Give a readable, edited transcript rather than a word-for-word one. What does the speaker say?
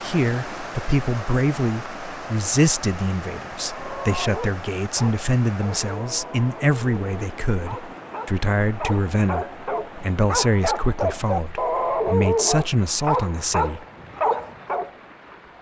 Here, the people bravely resisted the invaders. They shut their gates and defended themselves in every way they could. Retired to Ravenna, and Belisarius quickly followed, and made such an assault on the city